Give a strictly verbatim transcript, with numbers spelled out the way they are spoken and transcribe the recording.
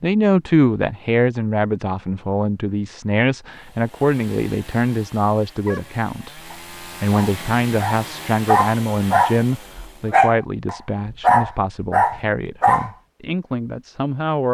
They know, too, that hares and rabbits often fall into these snares, and accordingly they turn this knowledge to good account. And when they find a half-strangled animal in the gym, they quietly dispatch, and if possible, carry it home. The inkling that somehow or